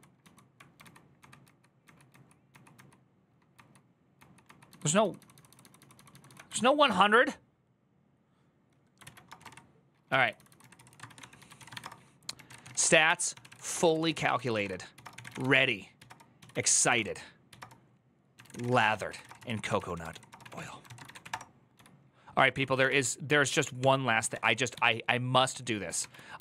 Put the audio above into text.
There's no 100. All right. Stats fully calculated, ready, excited, lathered in coconut oil. All right, people, there's just one last thing. I must do this.